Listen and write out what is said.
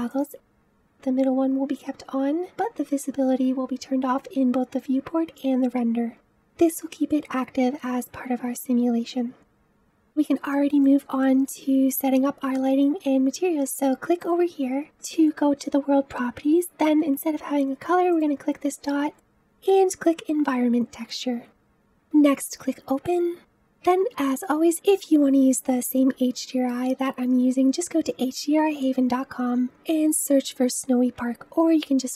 goggles. The middle one will be kept on, but the visibility will be turned off in both the viewport and the render. This will keep it active as part of our simulation. We can already move on to setting up our lighting and materials. So click over here to go to the world properties. Then instead of having a color, we're going to click this dot and click environment texture. Next, click open. Then as always, if you want to use the same HDRI that I'm using, just go to hdrihaven.com and search for Snowy Park, or you can just